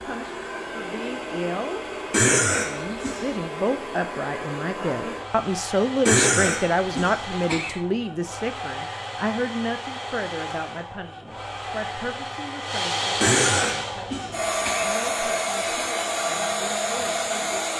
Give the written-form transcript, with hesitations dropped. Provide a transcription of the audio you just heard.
Being ill and sitting bolt upright in my bed taught me so little strength that I was not permitted to leave the sick room. I heard nothing further about my punishment, for I perfectly refrained from